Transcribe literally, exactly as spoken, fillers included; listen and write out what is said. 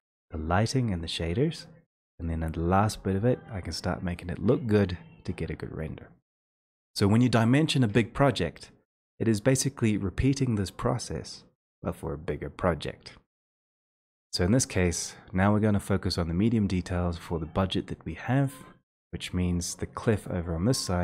the lighting and the shaders. And then at the last bit of it, I can start making it look good to get a good render. So when you dimension a big project, it is basically repeating this process, but for a bigger project. So in this case, now we're going to focus on the medium details for the budget that we have, which means the cliff over on this side